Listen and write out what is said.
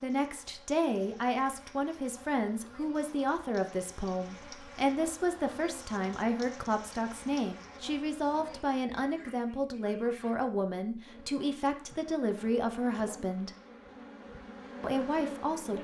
The next day, I asked one of his friends who was the author of this poem, and this was the first time I heard Klopstock's name. She resolved by an unexampled labor for a woman to effect the delivery of her husband. A wife also